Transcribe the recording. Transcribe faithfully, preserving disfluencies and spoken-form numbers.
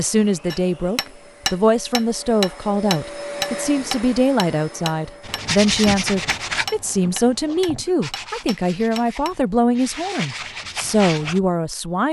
As soon as the day broke, the voice from the stove called out, "It seems to be daylight outside." Then she answered, "It seems so to me, too. I think I hear my father blowing his horn." "So you are a swine?"